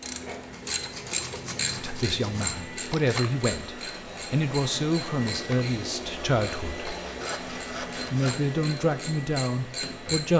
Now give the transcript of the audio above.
to this young man wherever he went, and it was so from his earliest childhood. Maybe don't drag me down, or just